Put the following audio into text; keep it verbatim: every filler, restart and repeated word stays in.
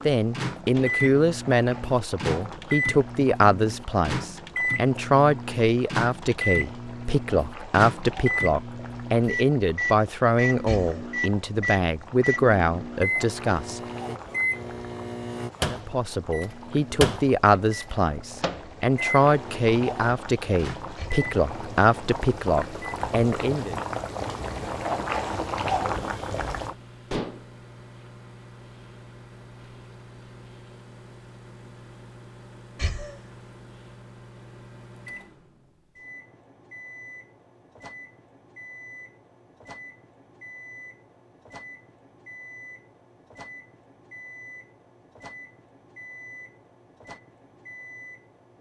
Then, in the coolest manner possible, he took the other's place, and tried key after key, picklock after picklock, and ended by throwing all into the bag with a growl of disgust. Possible, he took the other's place, and tried key after key, picklock after picklock, and ended.